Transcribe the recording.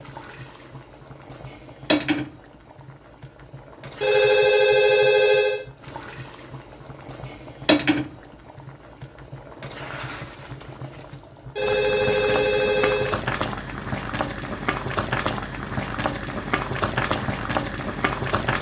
(no speech)